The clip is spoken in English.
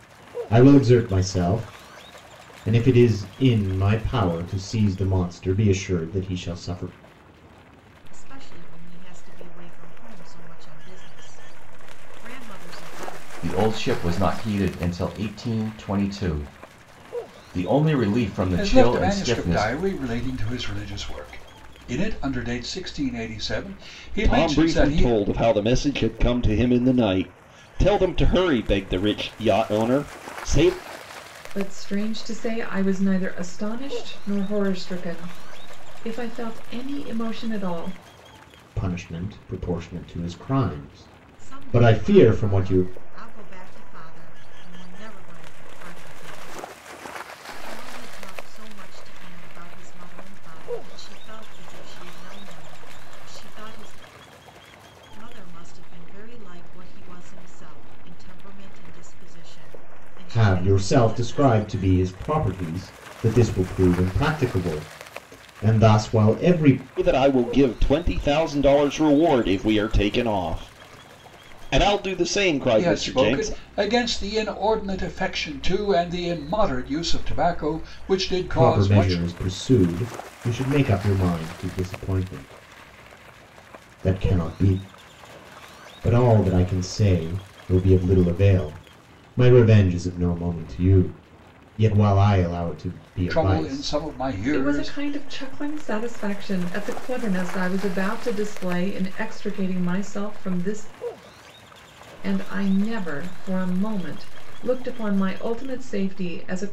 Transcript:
I will exert myself, and if it is in my power to seize the monster, be assured that he shall suffer. Especially when he has to be away from home so much on business. Grandmother's in. The old ship was not heated until 1822. The only relief from the chill and stiffness. Diary relating to his religious work. In it, under date 1687, he Tom briefly told of how the message had come to him in the night. Tell them to hurry, begged the rich yacht owner. Say. But strange to say, I was neither astonished nor horror-stricken. If I felt any emotion at all. Punishment proportionate to his crimes. But I fear from what you... I'll go back to Father, and we're never going to confront him. Carol had talked so much to Anne about his mother and father that she felt as if she had known them. She thought his mother must have been very like what he was himself, in temperament and disposition. Have yourself described to be his properties, that this will prove impracticable. And thus, while that I will give $20,000 reward if we are taken off. And I'll do the same, cried Mr. James. Against the inordinate affection to and the immoderate use of tobacco, which did cause proper measures pursued, you should make up your mind to disappointment. That cannot be. But all that I can say will be of little avail. My revenge is of no moment to you. Yet while I allow it to be a trouble in some of my hearers. It was a kind of chuckling satisfaction at the cleverness I was about to display in extricating myself from this, and I never for a moment looked upon my ultimate safety as a